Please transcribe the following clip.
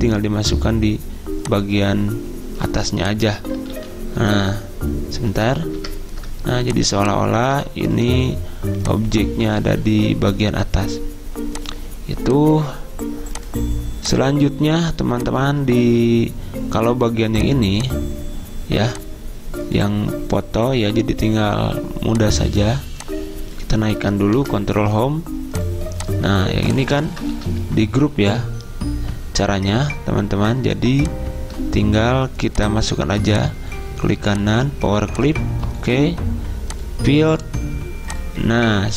tinggal dimasukkan di bagian atasnya aja. Nah, sebentar. Nah, jadi seolah-olah ini objeknya ada di bagian atas. Itu selanjutnya teman-teman, kalau bagian yang ini ya, yang foto ya, jadi tinggal mudah saja. Kita naikkan dulu Ctrl Home. Nah, yang ini kan di grup ya caranya teman-teman. Jadi tinggal kita masukkan aja, klik kanan, power clip, oke, field. Nah,